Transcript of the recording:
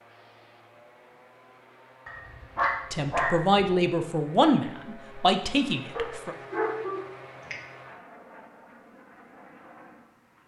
Attempt to provide labor for one man by taking it from